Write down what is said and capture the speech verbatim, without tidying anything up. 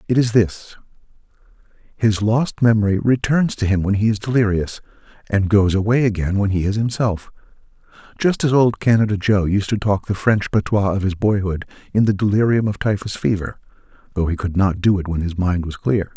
It is this: his lost memory returns to him when he is delirious, and goes away again when he is himself. Just as old Canada Joe used to talk the French patois of his boyhood in the delirium of typhus fever, though he could not do it when his mind was clear.